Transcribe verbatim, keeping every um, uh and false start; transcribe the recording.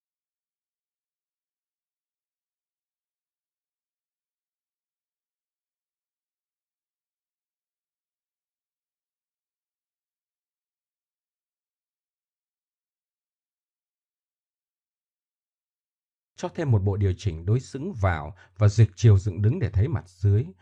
Cho thêm một bộ điều chỉnh đối xứng vào và dịch chiều dựng đứng để thấy mặt dưới.